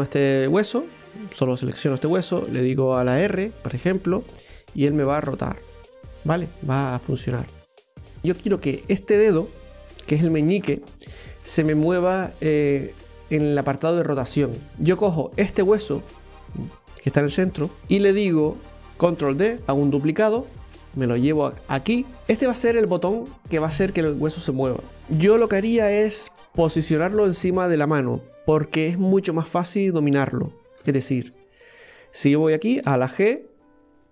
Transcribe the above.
este hueso, solo selecciono este hueso, le digo a la R, por ejemplo, y él me va a rotar, ¿vale? Va a funcionar. Yo quiero que este dedo, que es el meñique, se me mueva en el apartado de rotación. Yo cojo este hueso que está en el centro y le digo Control D, hago un duplicado, me lo llevo aquí. Este va a ser el botón que va a hacer que el hueso se mueva. Yo lo que haría es posicionarlo encima de la mano, porque es mucho más fácil dominarlo. Es decir, si yo voy aquí a la G,